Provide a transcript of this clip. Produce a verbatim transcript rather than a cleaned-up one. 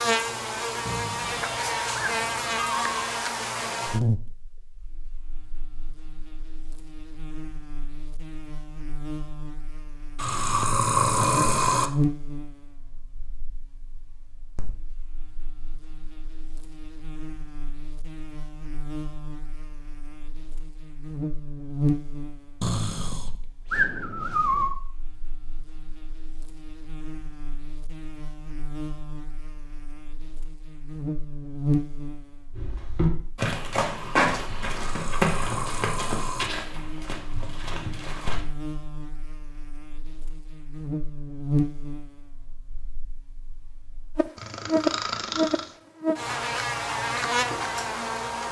(no speech)